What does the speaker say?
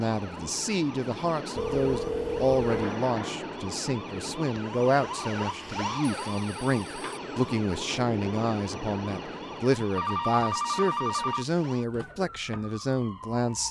out of the sea do the hearts of those already launched to sink or swim go out so much to the youth on the brink, looking with shining eyes upon that glitter of the vast surface which is only a reflection of his own glance